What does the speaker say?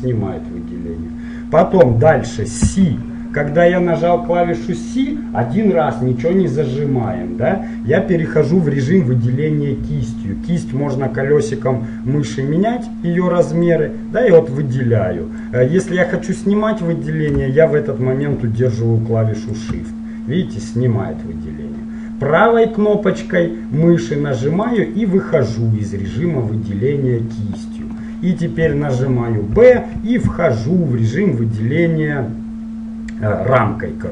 снимает выделение. Потом дальше C. Когда я нажал клавишу C, один раз ничего не зажимаем, да? Я перехожу в режим выделения кистью. Кисть можно колесиком мыши менять, ее размеры, да, и вот выделяю. Если я хочу снимать выделение, я в этот момент удерживаю клавишу Shift. Видите, снимает выделение. Правой кнопочкой мыши нажимаю и выхожу из режима выделения кистью. И теперь нажимаю B и вхожу в режим выделения рамкой.